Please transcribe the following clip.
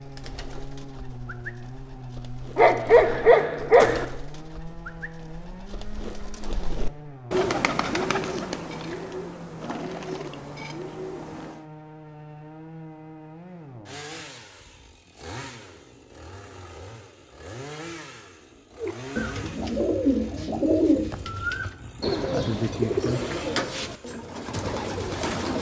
Execution.